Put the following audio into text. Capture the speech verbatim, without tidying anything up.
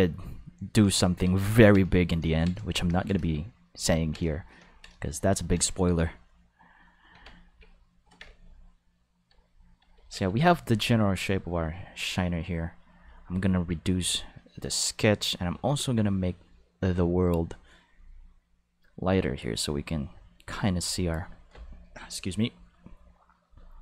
do something very big in the end, which I'm not going to be saying here because that's a big spoiler. So yeah, we have the general shape of our shiner here. I'm going to reduce the sketch, and I'm also going to make the world lighter here so we can kind of see our, excuse me,